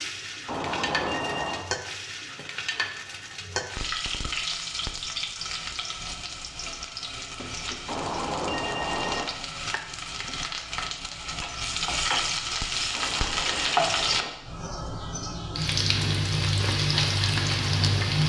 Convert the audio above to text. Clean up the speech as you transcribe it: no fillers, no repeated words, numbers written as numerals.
(no speech)